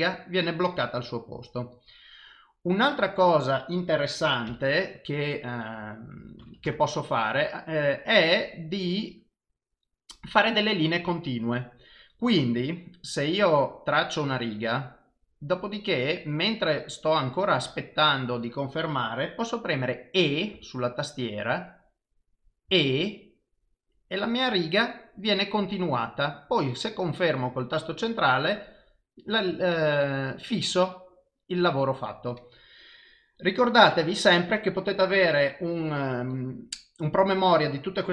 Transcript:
viene bloccata al suo posto. Un'altra cosa interessante che posso fare è di fare delle linee continue. Quindi se io traccio una riga, dopodiché mentre sto ancora aspettando di confermare, posso premere E sulla tastiera e la mia riga viene continuata. Poi se confermo col tasto centrale fisso il lavoro fatto. Ricordatevi sempre che potete avere un promemoria di tutte queste